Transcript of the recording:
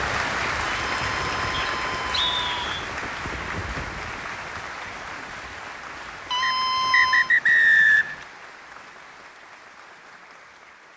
(no speech)